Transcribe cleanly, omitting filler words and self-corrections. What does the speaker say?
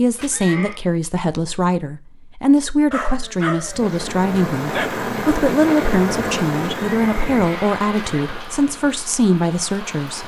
He is the same that carries the headless rider, and this weird equestrian is still bestriding her, with but little appearance of change either in apparel or attitude since first seen by the searchers.